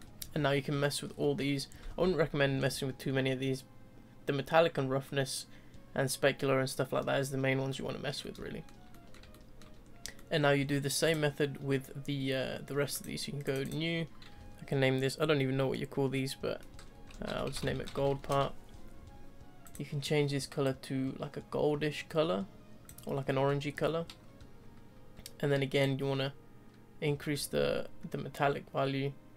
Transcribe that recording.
And now you can mess with all these. I wouldn't recommend messing with too many of these. The metallic and roughness and specular and stuff like that is the main ones you want to mess with, really. And now you do the same method with the rest of these. You can go new. I can name this. I don't even know what you call these, but I'll just name it gold part. You can change this color to like a goldish color or like an orangey color. And then again, you want to increase the metallic value